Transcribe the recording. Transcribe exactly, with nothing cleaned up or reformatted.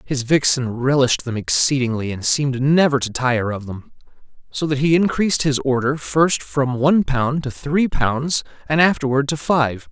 His vixen relished them exceedingly and seemed never to tire of them, so that he increased his order first from one pound to three pounds, and afterward to five.